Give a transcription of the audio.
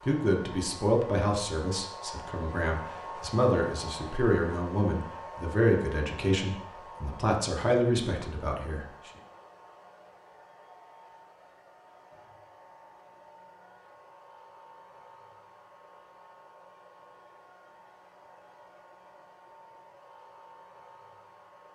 "Too good to be spoilt by house service," said Colonel Graham. "His mother is a superior young woman with a very good education, and the Platts are highly respected about here."